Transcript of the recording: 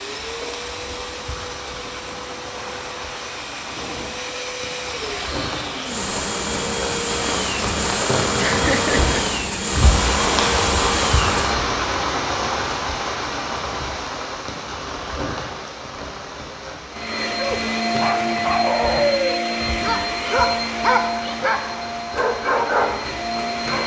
(no speech)